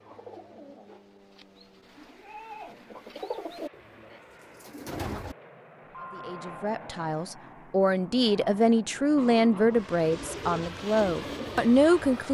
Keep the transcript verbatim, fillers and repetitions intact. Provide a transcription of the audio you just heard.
The age of reptiles, or indeed of any true land vertebrates on the globe. But no conclusion